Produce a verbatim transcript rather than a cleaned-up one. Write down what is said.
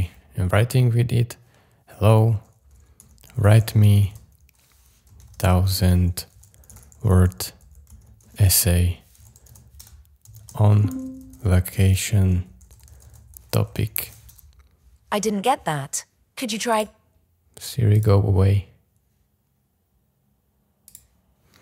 and writing with it, hello, write me thousand word essay on vacation topic. I didn't get that. Could you try? Siri, go away.